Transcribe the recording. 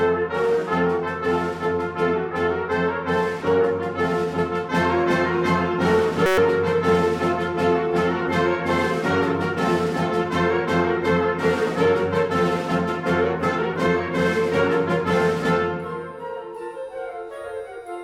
(no speech)